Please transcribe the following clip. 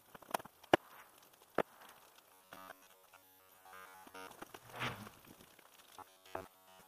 (no speech)